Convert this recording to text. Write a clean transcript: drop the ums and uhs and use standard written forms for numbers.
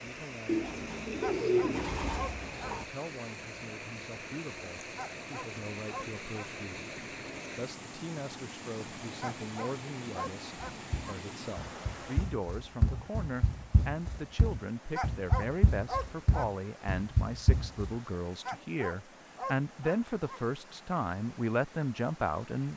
Tell one has made himself beautiful, he has no right to approach beauty. Thus the tea master strove to do something more than the artist, art itself. 3 doors from the corner, and the children picked their very best for Polly and my 6 little girls to hear, and then for the first time we let them jump out and